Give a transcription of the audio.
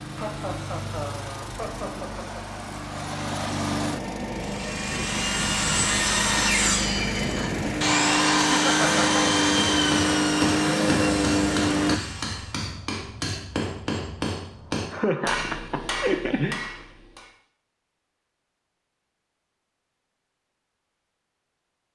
(no speech)